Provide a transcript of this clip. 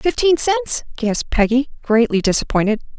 15 cents? Guessed Peggy, greatly disappointed.